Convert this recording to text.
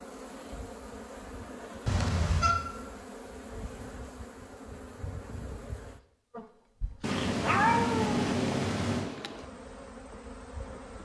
(no speech)